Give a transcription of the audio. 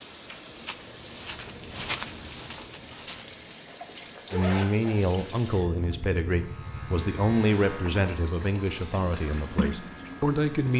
The menial uncle in his pedigree was the only representative of English authority in the place, for they could meet